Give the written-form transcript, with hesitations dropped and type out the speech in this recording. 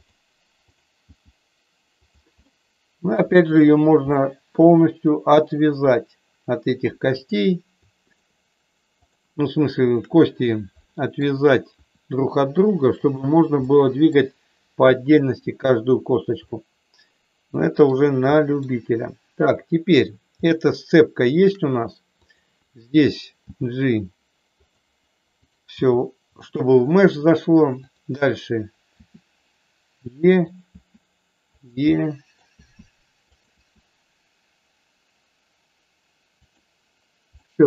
Ну, опять же, ее можно полностью отвязать от этих костей. Ну, в смысле, кости отвязать друг от друга, чтобы можно было двигать по отдельности каждую косточку. Но это уже на любителя. Так, теперь эта сцепка есть у нас. Здесь G. Все, чтобы в mesh зашло. Дальше E.